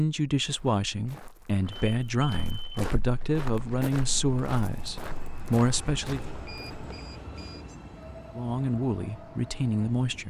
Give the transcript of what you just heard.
Injudicious washing and bad drying are productive of running sore eyes, more especially long and woolly, retaining the moisture.